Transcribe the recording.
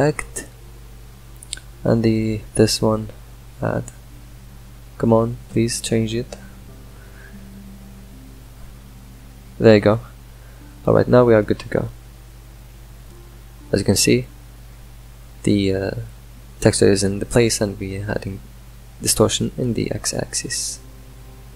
select, and this one add. Come on, please change it. There you go. Alright, now we are good to go. As you can see, the texture is in the place and we are adding distortion in the x-axis.